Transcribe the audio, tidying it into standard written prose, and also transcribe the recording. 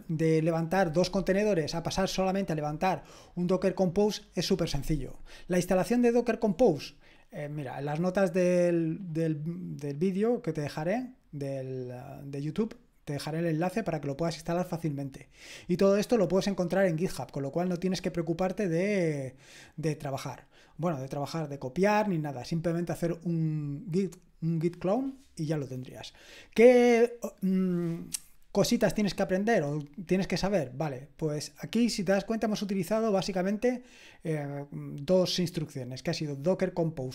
de levantar 2 contenedores a pasar solamente a levantar un Docker Compose es súper sencillo. La instalación de Docker Compose, mira, en las notas del vídeo que te dejaré de YouTube, te dejaré el enlace para que lo puedas instalar fácilmente. Y todo esto lo puedes encontrar en GitHub, con lo cual no tienes que preocuparte de trabajar. Bueno, de copiar ni nada. Simplemente hacer un git clone y ya lo tendrías. ¿Qué cositas tienes que aprender o tienes que saber? Vale, pues aquí, si te das cuenta, hemos utilizado básicamente 2 instrucciones, que ha sido Docker Compose